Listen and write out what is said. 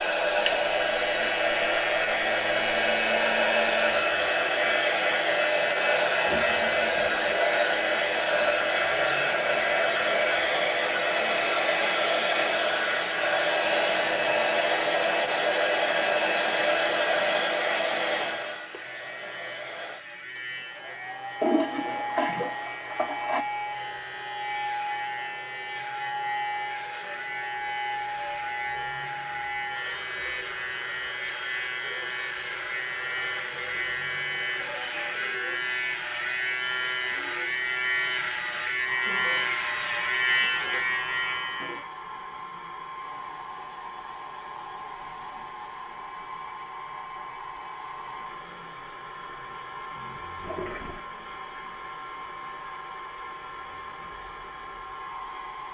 (no speech)